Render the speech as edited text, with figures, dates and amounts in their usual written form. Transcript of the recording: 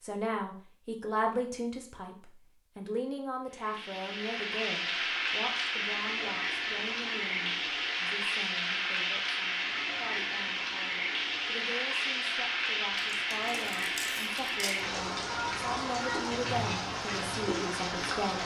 So now he gladly tuned his pipe, and leaning on the taffrail near the gate, watched the brown rocks playing in the wind as he sang his favorite song, Cloudy End, however, for the gale soon swept the rocks far away and separated them, some never to meet again, for the sea was at its dead.